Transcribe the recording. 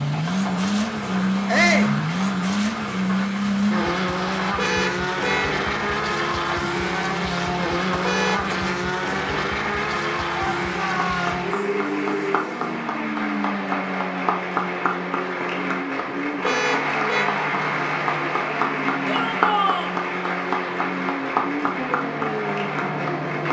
Hey!